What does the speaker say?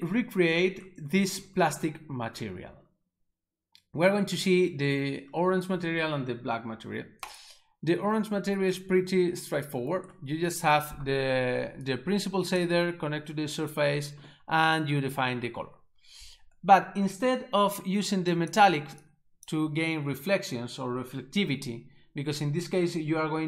recreate this plastic material. We're going to see the orange material and the black material. The orange material is pretty straightforward. You just have the principal shader connect to the surface and you define the color. But instead of using the metallic to gain reflections or reflectivity, because in this case you are going